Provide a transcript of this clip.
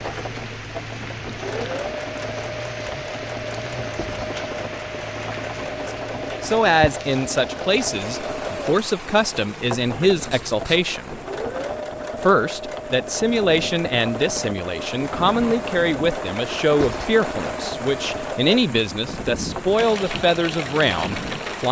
So as in such places, the force of custom is in his exaltation. First, that simulation and dissimulation commonly carry with them a show of fearfulness, which in any business doth spoil the feathers of realm,